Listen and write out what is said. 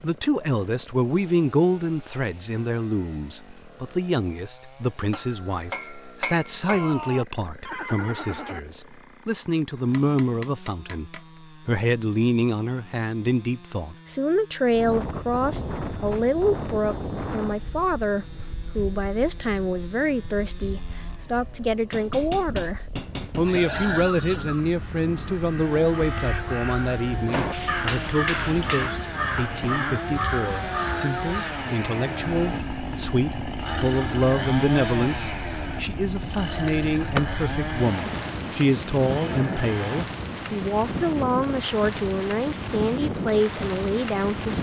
The two eldest were weaving golden threads in their looms, but the youngest, the prince's wife, sat silently apart from her sisters, listening to the murmur of a fountain, her head leaning on her hand in deep thought. Soon the trail crossed a little brook, and my father, who by this time was very thirsty, stopped to get a drink of water. Only a few relatives and near friends stood on the railway platform on that evening of October 21st, 1854, simple, intellectual, sweet, full of love and benevolence. She is a fascinating and perfect woman. She is tall and pale. We walked along the shore to a nice sandy place and lay down to sleep.